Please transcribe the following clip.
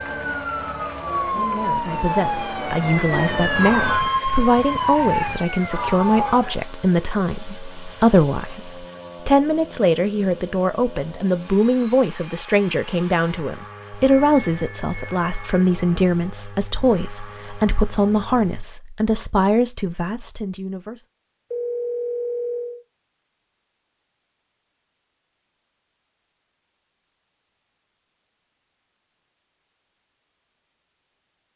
merit I possess, I utilize that merit, providing always that I can secure my object in the time. Otherwise. 10 minutes later he heard the door opened and the booming voice of the stranger came down to him. It arouses itself at last from these endearments as toys, and puts on the harness, and aspires to vast and universal.